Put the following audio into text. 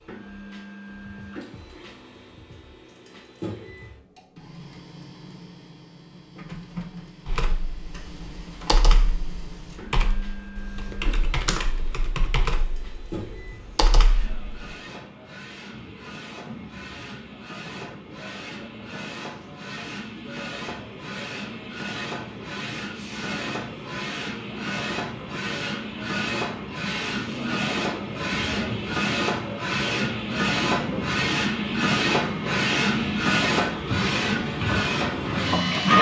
(no speech)